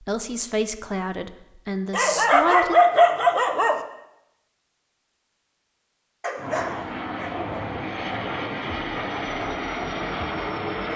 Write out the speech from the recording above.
Elsie's face clouded, and the slightest...